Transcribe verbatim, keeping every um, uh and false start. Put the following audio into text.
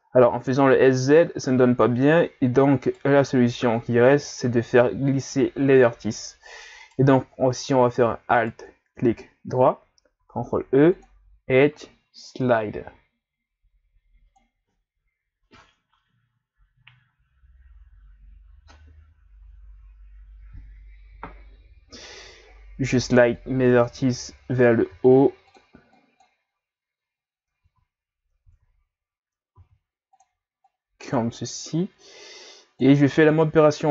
Alors en faisant le S Z, ça ne donne pas bien, et donc la solution qui reste, c'est de faire glisser les vertices. Et donc aussi on va faire Alt, clic droit, contrôle E, Edge, Slide. Je slide mes vertices vers le haut. Comme ceci. Et je fais la même opération